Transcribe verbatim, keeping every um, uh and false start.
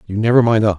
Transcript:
You never mind the